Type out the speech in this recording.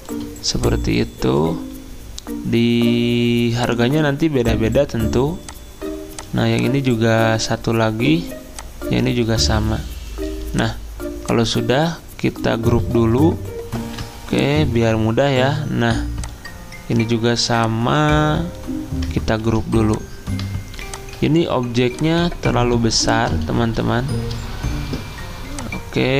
Seperti itu. Di harganya nanti beda-beda tentu. Nah, yang ini juga satu lagi, yang ini juga sama. Nah, kalau sudah, kita grup dulu. Oke, biar mudah ya. Nah, ini juga sama, kita grup dulu. Ini objeknya terlalu besar, teman-teman. Oke.